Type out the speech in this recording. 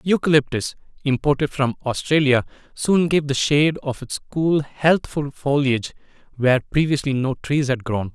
Eucalyptus, imported from Australia, soon gave the shade of its cool, healthful foliage where previously no trees had grown.